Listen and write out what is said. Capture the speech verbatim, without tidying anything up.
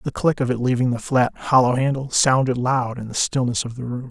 The click of it leaving the flat, hollow handle sounded loud in the stillness of the room.